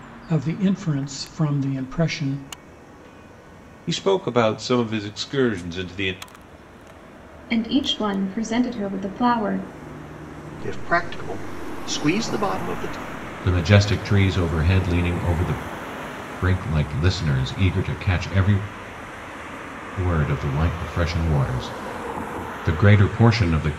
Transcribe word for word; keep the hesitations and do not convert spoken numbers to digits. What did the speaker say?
of the inference from the impression. He spoke about some of his excursions into the... And each one presented her with a flower. If practical, squeeze the bottom of the tub. The majestic trees overhead leaning over the brink like listeners eager to catch every word of the light refreshing waters. The greater portion of the